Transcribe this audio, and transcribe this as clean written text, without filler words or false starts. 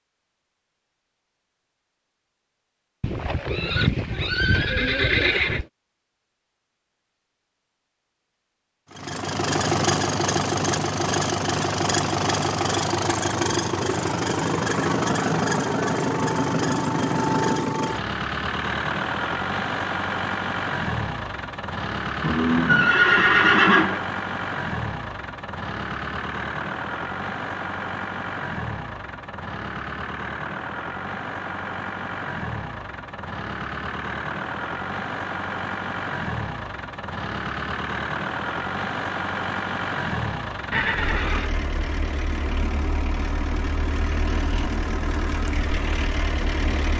(no speech)